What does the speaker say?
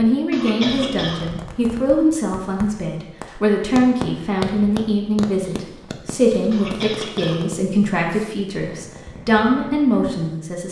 When he regained his dungeon, he threw himself on his bed, where the turnkey found him in the evening visit, sitting with fixed gaze and contracted features, dumb and motionless as a